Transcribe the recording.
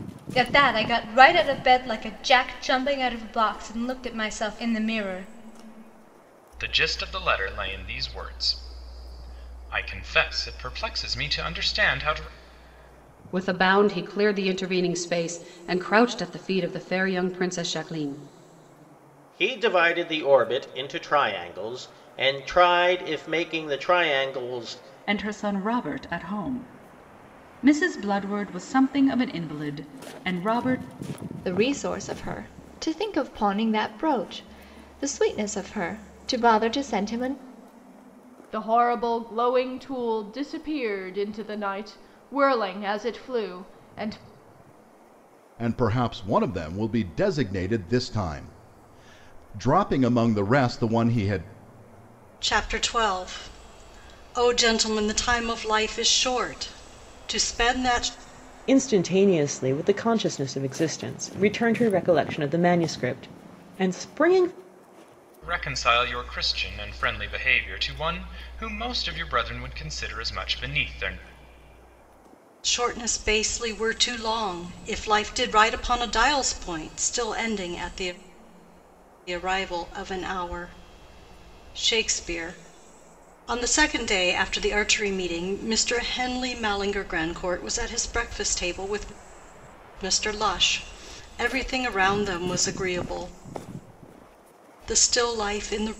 At that, I got right out of bed like a jack jumping out of a box and looked at myself in the mirror. The gist of the letter lay in these words. I confess it perplexes me to understand how to... With a bound, he cleared the intervening space and crouched at the feet of the fair young Princess Jacqueline. He divided the orbit into triangles and tried if making the triangles... And her son Robert at home. Mrs. Bloodworth was something of an invalid, and Robert... The resource of her, to think of pawning that brooch. The sweetness of her, to bother to send him an... The horrible glowing tool disappeared into the night, whirling as it flew, and perhaps one of them will be designated this time, dropping among the rest the one he had... Chapter 12. O gentlemen, the time of life is short. To spend that... Instantaneously, with the consciousness of existence, returned her recollection of the manuscript, and springing... Reconcile your Christian and friendly behavior to one whom most of your brethren would consider as much beneath their... Shortness basely were too long, if life did ride upon a dial's point, still ending at the arrival of an hour. Shakespeare. On the second day after the archery meeting, Mr. Henley Mallinger Grandcourt was at his breakfast table with Mr. Lush. Everything around them was agreeable. The still life in the